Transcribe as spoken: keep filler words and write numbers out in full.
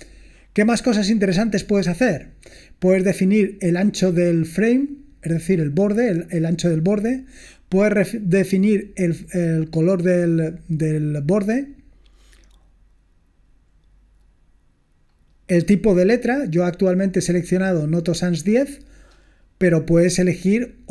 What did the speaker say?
¿Qué más cosas interesantes puedes hacer? Puedes definir el ancho del frame, es decir, el borde, el, el ancho del borde. Puedes definir el, el color del, del borde. El tipo de letra. Yo actualmente he seleccionado Noto Sans diez, pero puedes elegir